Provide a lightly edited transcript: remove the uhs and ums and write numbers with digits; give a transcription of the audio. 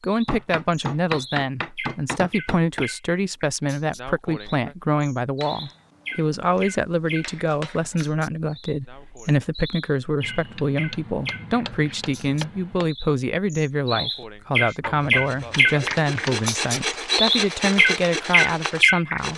Go and pick that bunch of nettles then. And Stuffy pointed to a sturdy specimen of that prickly plant growing by the wall. He was always at liberty to go if lessons were not neglected, and if the picnickers were respectable young people. "Don't preach, Deacon. You bully Posey every day of your life," called out the Commodore, who just then hove in sight. Stuffy determined to get a cry out of her somehow.